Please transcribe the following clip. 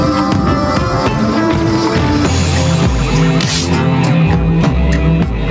(no speech)